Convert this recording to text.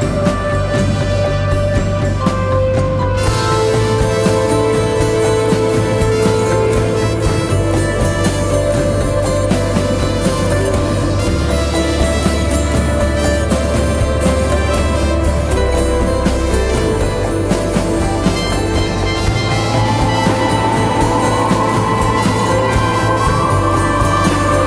(no speech)